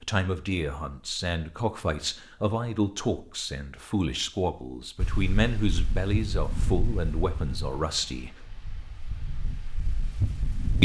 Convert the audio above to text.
a time of deer hunts and cockfights, of idle talks and foolish squabbles between men whose bellies are full and weapons are rusty.